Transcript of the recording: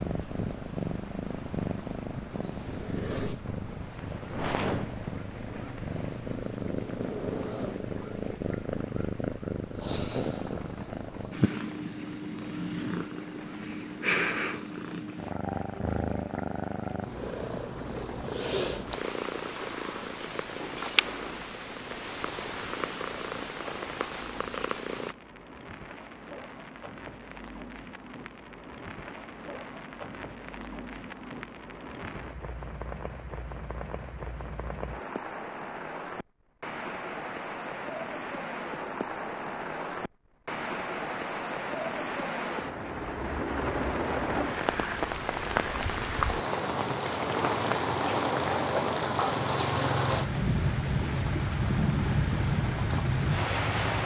(no speech)